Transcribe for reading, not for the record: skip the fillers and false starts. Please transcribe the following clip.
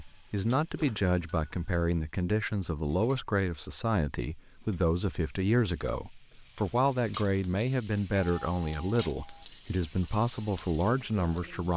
is not to be judged by comparing the conditions of the lowest grade of society with those of 50 years ago, for while that grade may have been bettered only a little, it has been possible for large numbers to rise